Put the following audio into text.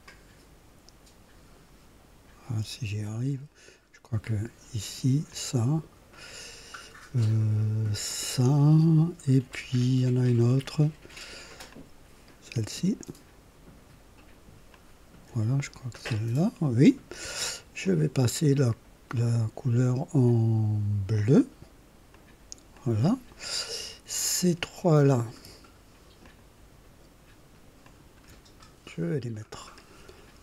Ah, si j'y arrive, je crois que ici, ça, et puis il y en a une autre, celle-ci. Voilà, je crois que celle-là, oui. Je vais passer la couleur en bleu. Voilà. Ces trois-là, je vais les mettre